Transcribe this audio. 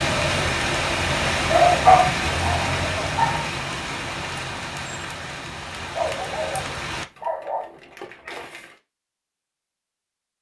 (no speech)